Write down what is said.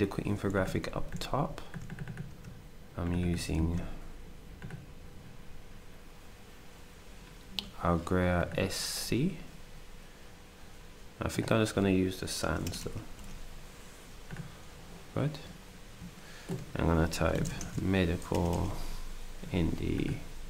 The quick infographic up top. I'm using Algrea SC. I think I'm just going to use the sans though. Right? I'm going to type medical ND